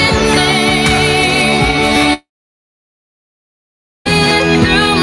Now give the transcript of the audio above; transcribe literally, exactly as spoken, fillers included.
(no speech)